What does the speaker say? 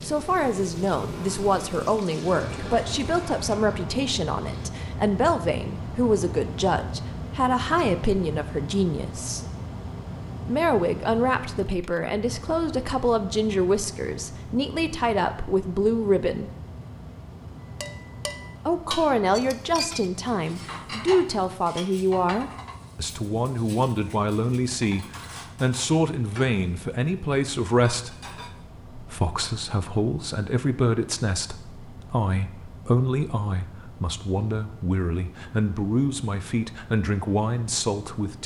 So far as is known, this was her only work, but she built up some reputation on it, and Belvane, who was a good judge, had a high opinion of her genius. Merriwig unwrapped the paper and disclosed a couple of ginger whiskers, neatly tied up with blue ribbon. "Oh, Coronel, you're just in time. Do tell Father who you are." As to one who wandered by a lonely sea, and sought in vain for any place of rest. Foxes have holes, and every bird its nest. I, only I, must wander wearily, and bruise my feet, and drink wine salt with